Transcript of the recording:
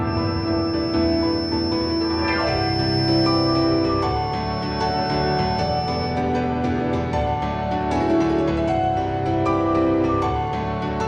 (no speech)